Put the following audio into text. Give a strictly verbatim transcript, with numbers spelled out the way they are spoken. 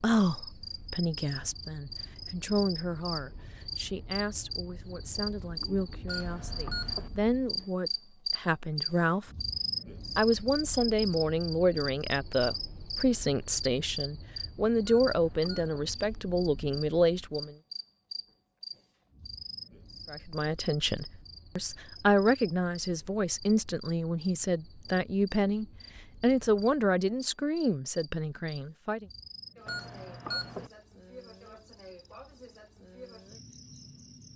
"Oh!" Penny gasped then, controlling her horror, she asked with what sounded like real curiosity, "Then what happened, Ralph?" "I was one Sunday morning loitering at the precinct station when the door opened and a respectable looking middle aged woman attracted my attention." I recognized his voice instantly when he said, "That you, Penny?" "And it's a wonder I didn't scream," said Penny Crane, fighting.